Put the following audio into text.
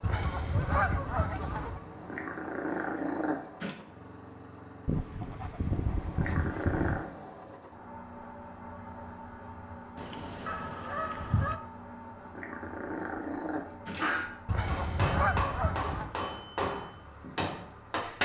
(no speech)